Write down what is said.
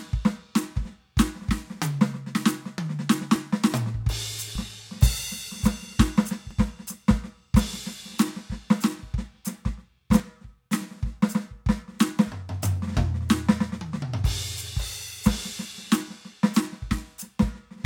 (no speech)